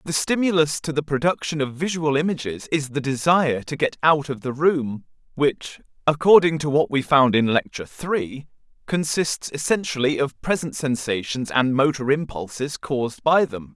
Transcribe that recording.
The stimulus to the production of visual images is the desire to get out of the room, which, according to what we found in Lecture 3, consists essentially of present sensations and motor impulses caused by them.